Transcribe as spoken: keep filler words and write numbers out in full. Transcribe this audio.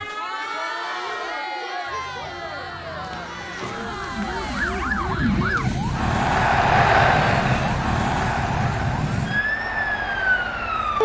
(no speech)